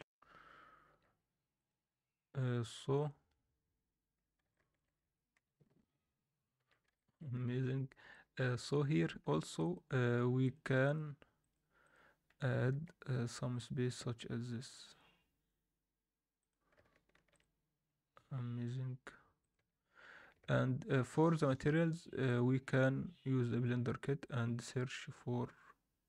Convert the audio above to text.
So amazing. So here also we can add some space such as this. Amazing. And for the materials we can use the Blender kit and search for